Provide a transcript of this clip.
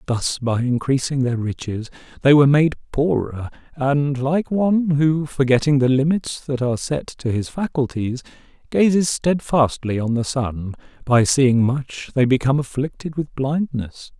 Thus, by increasing their riches, they were made poorer, and, like one who, forgetting the limits that are set to his faculties, gazes steadfastly on the sun, by seeing much they become afflicted with blindness.